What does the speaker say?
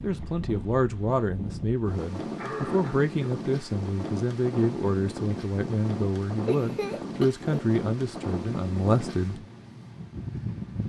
There is plenty of large water in this neighborhood. Before breaking up the assembly, Kazembe gave orders to let the white man go where he would, to his country undisturbed and unmolested.